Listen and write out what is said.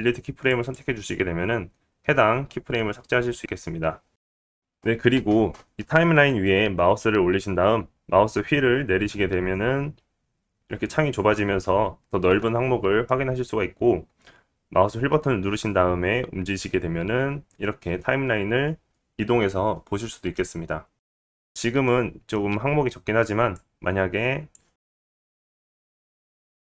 빌드 키프레임을 선택해 주시게 되면은 해당 키프레임을 삭제하실 수 있겠습니다. 네, 그리고 이 타임라인 위에 마우스를 올리신 다음 마우스 휠을 내리시게 되면은 이렇게 창이 좁아지면서 더 넓은 항목을 확인하실 수가 있고, 마우스 휠 버튼을 누르신 다음에 움직이시게 되면은 이렇게 타임라인을 이동해서 보실 수도 있겠습니다. 지금은 조금 항목이 적긴 하지만 만약에